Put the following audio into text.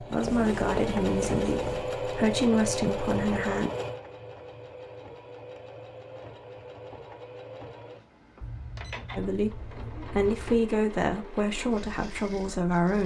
Ozma regarded him easily, her chin resting upon her hand. Heavily, and if we go there, we're sure to have troubles of our own.